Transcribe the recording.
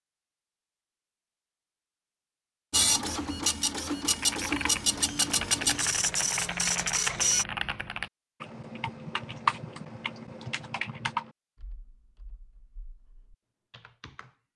(no speech)